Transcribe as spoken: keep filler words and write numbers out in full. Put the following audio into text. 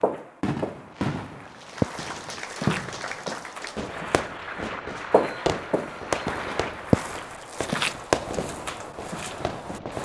(no speech)